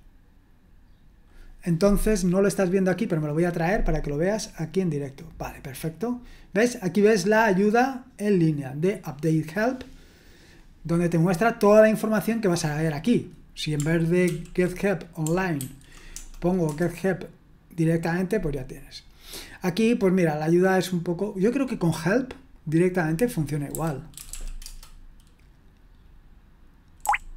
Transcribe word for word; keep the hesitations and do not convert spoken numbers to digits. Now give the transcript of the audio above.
Entonces no lo estás viendo aquí, pero me lo voy a traer para que lo veas aquí en directo. Vale, perfecto. ¿Ves? Aquí ves la ayuda en línea de Update Help, donde te muestra toda la información que vas a ver aquí. Si en vez de Get Help Online pongo Get Help directamente, pues ya tienes. Aquí, pues mira, la ayuda es un poco... Yo creo que con Help directamente funciona igual.